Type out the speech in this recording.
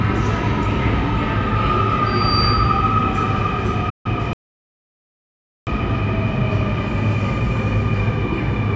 (no speech)